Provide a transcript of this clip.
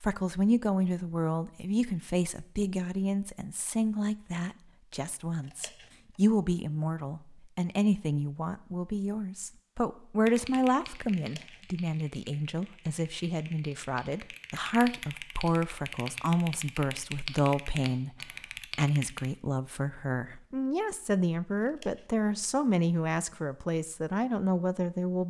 Freckles, when you go into the world, if you can face a big audience and sing like that just once, you will be immortal, and anything you want will be yours. But where does my laugh come in? Demanded the angel, as if she had been defrauded. The heart of poor Freckles almost burst with dull pain and his great love for her. Yes, said the emperor, but there are so many who ask for a place that I don't know whether there will